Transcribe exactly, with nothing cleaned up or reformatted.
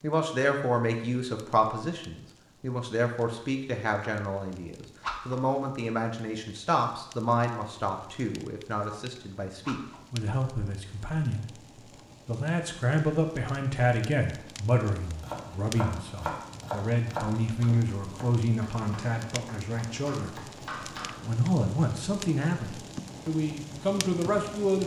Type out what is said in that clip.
We must therefore make use of propositions. We must therefore speak to have general ideas. For the moment the imagination stops, the mind must stop too, if not assisted by speech. With the help of his companion, the lad scrambled up behind Tad again, muttering, rubbing himself. The red, bony fingers were closing upon Tad Butler's right shoulder, when all at once something happened. Do we come to the rescue of the